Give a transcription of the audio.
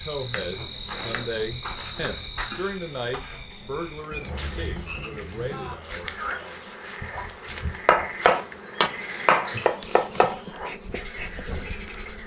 Hellhead, Sunday, 10th. During the night, burglarious case would have raided our...